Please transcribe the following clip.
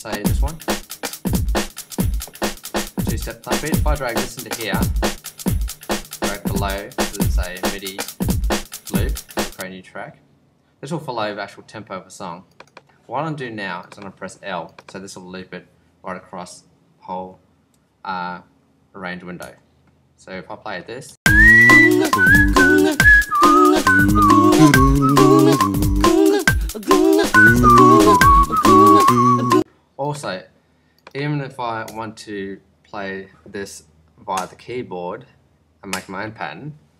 Say this one. 2-step time beat. If I drag this into here, drag below, because it's a MIDI loop, I'll create a new track. This will follow the actual tempo of the song. What I'm going to do now is I'm going to press L, so this will loop it right across the whole arrange window. So if I play this, also, even if I want to play this via the keyboard and make my own pattern,